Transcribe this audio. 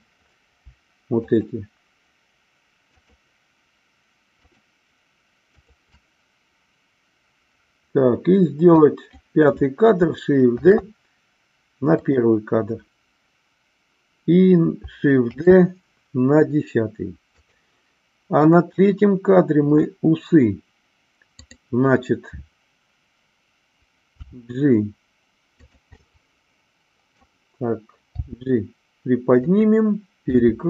вот эти. Так, и сделать 5-й кадр, Shift-D на 1-й кадр. И Shift-D на 10-й. А на 3-м кадре мы усы. Значит, G. Так, G приподнимем, перекрутим.